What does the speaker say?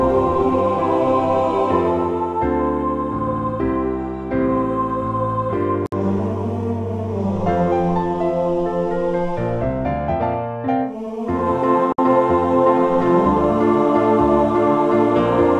(no speech)